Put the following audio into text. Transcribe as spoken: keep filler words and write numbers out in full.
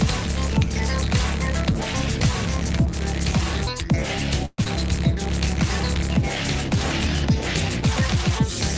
(no speech)